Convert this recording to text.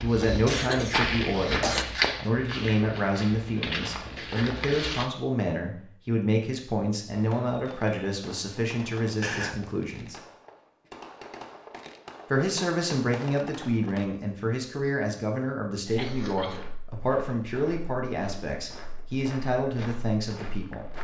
was at no time a tricky orator, nor did he aim at rousing the feelings, but in the clearest possible manner he would make his points, and no amount of prejudice was sufficient to resist his conclusions. For his service in breaking up the Tweed Ring, and for his career as governor of the state of New York, apart from purely party aspects, he is entitled to the thanks of the people,